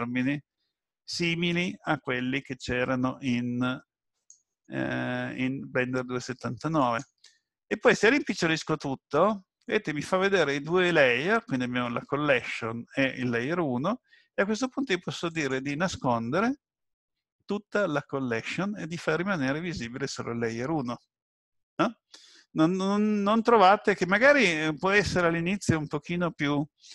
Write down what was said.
termini simili a quelli che c'erano in Blender 279. E poi se rimpicciolisco tutto, vedete, mi fa vedere i due layer, quindi abbiamo la collection e il layer 1, e a questo punto io posso dire di nascondere tutta la collection e di far rimanere visibile solo il layer 1. No? Non trovate che magari può essere all'inizio un pochino più